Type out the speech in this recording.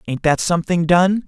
Ain't that something done?